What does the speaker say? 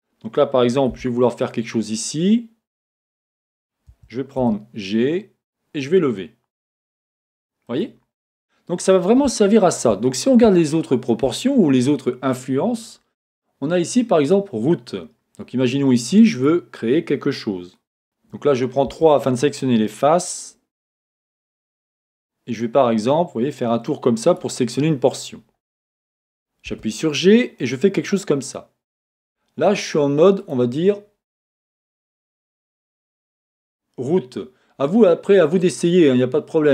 Donc là, par exemple, je vais vouloir faire quelque chose ici. Je vais prendre G et je vais lever. Vous voyez? Donc ça va vraiment servir à ça. Donc si on regarde les autres proportions ou les autres influences, on a ici par exemple route. Donc imaginons ici, je veux créer quelque chose. Donc là, je prends 3 afin de sélectionner les faces. Et je vais par exemple, vous voyez, faire un tour comme ça pour sélectionner une portion. J'appuie sur G et je fais quelque chose comme ça. Là, je suis en mode, on va dire, route. Après, à vous d'essayer, il n'y a pas de problème.